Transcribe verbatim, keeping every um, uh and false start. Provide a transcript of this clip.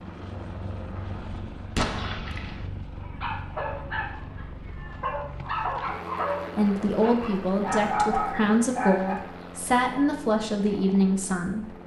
And the old people, decked with crowns of gold, sat in the flush of the evening sun,